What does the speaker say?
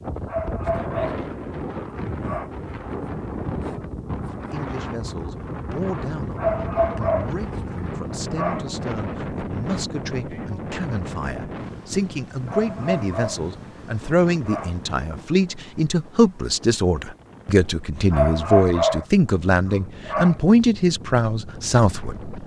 English vessels bore down on them and raked them from stem to stern with musketry and cannon fire, sinking a great many vessels and throwing the entire fleet into hopeless disorder. Eager to continue his voyage to think of landing, and pointed his prows southward,